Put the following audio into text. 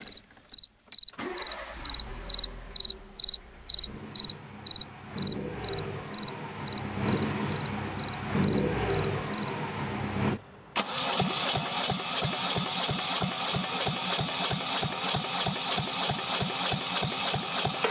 (no speech)